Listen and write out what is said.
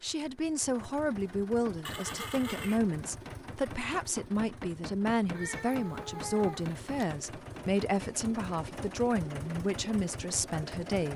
She had been so horribly bewildered as to think at moments that perhaps it might be that a man who was very much absorbed in affairs made efforts in behalf of the drawing room in which her mistress spent her days.